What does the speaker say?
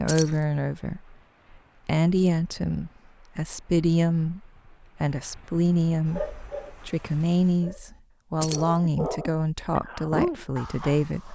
over and over. Andiantum, aspidium, and asplenium, trichomanes, while longing to go and talk delightfully to David.